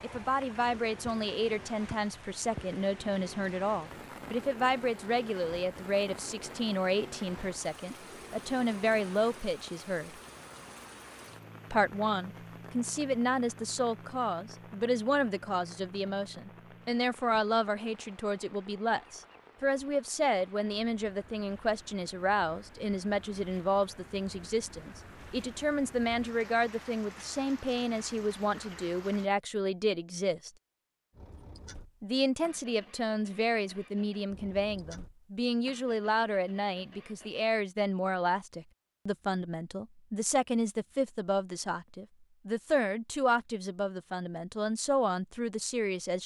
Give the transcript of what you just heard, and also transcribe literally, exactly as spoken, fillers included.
If a body vibrates only eight or ten times per second, no tone is heard at all. But if it vibrates regularly at the rate of sixteen or eighteen per second, a tone of very low pitch is heard. Part one. Conceive it not as the sole cause, but as one of the causes of the emotion, and therefore our love or hatred towards it will be less. For as we have said, when the image of the thing in question is aroused, inasmuch as it involves the thing's existence, it determines the man to regard the thing with the same pain as he was wont to do when it actually did exist. The intensity of tones varies with the medium conveying them, being usually louder at night because the air is then more elastic. The fundamental. The second is the fifth above this octave. The third, two octaves above the fundamental, and so on through the series as